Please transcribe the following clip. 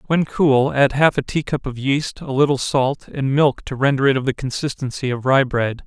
When cool, add half a teacup of yeast, a little salt, and milk to render it of the consistency of rye bread.